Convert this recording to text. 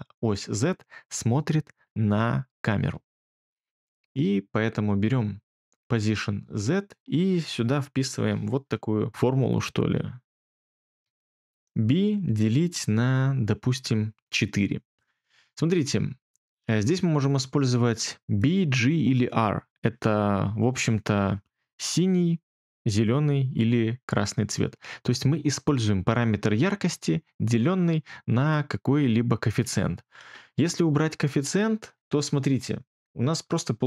ось Z смотрит на камеру. И поэтому берем position Z и сюда вписываем вот такую формулу, что ли. B делить на, допустим, 4. Смотрите, здесь мы можем использовать B, G или R. Это, в общем-то, синий, зеленый или красный цвет. То есть мы используем параметр яркости, деленный на какой-либо коэффициент. Если убрать коэффициент, то смотрите, у нас просто